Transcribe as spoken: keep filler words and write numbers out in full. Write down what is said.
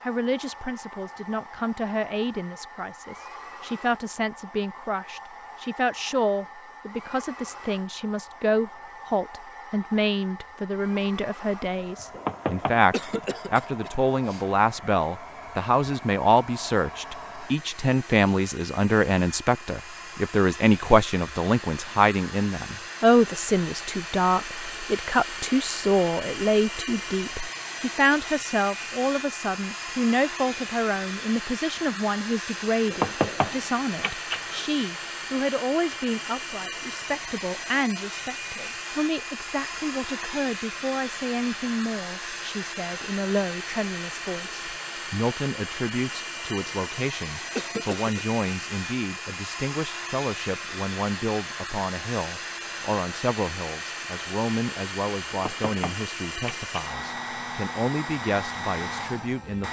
Her religious principles did not come to her aid in this crisis. She felt a sense of being crushed. She felt sure that because of this thing she must go halt and maimed for the remainder of her days. In fact, after the tolling of the last bell, the houses may all be searched. Each ten families is under an inspector, if there is any question of delinquents hiding in them. Oh, the sin was too dark. It cut too sore. It lay too deep. She found herself, all of a sudden, through no fault of her own, in the position of one who is degraded, dishonored. She, who had always been upright, respectable, and respected. "Tell me exactly what occurred before I say anything more," she said in a low, tremulous voice. Milton attributes to its location, for one joins, indeed, a distinguished fellowship when one builds upon a hill, or on several hills, as Roman as well as Bostonian history testifies, can only be guessed by its tribute in the